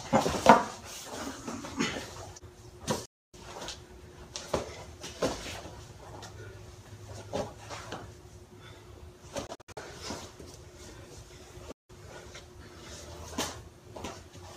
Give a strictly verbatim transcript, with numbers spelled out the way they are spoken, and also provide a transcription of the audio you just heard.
(no speech)